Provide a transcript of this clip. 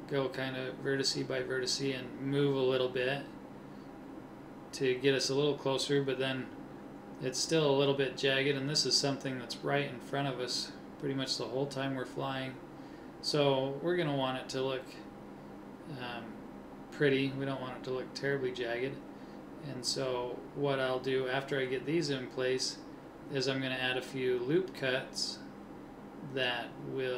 go kind of vertice by vertice and move a little bit to get us a little closer, but then it's still a little bit jagged, and this is something that's right in front of us pretty much the whole time we're flying. So we're going to want it to look pretty. We don't want it to look terribly jagged. And so what I'll do after I get these in place is I'm going to add a few loop cuts that will